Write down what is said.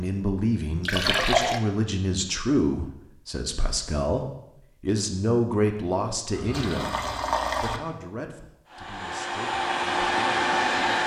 in believing that the Christian religion is true, says Pascal, is no great loss to anyone. But how dreadful